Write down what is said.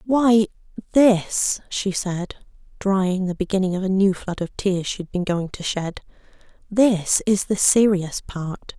"Why, this," she said, drying the beginning of a new flood of tears she'd been going to shed. "This is the serious part.